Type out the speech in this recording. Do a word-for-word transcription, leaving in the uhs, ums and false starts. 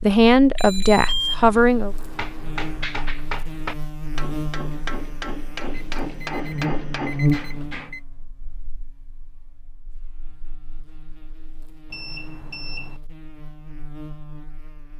The hand of death hovering over.